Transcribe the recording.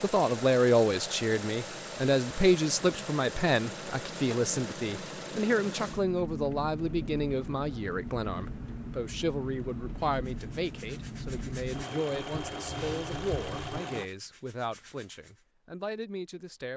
The thought of Larry always cheered me, and as the pages slipped from my pen, I could feel his sympathy, and hear him chuckling over the lively beginning of my year at Glenarm. Post-chivalry would require me to vacate, so that you may enjoy at once the spoils of war, my gaze, without flinching, and lighted me to the stair